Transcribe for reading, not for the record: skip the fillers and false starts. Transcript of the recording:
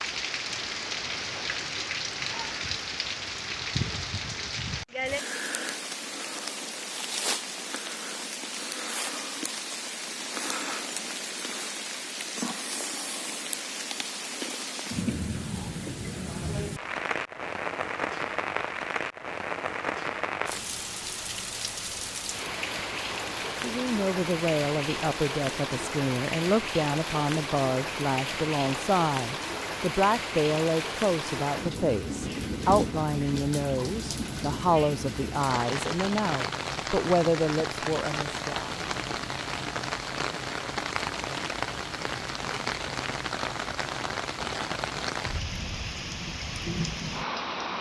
Galing. Over the rail of the upper deck of the schooner and looked down upon the barge lashed alongside. The black veil lay close about the face, outlining the nose, the hollows of the eyes, and the mouth, but whether the lips were a mistake.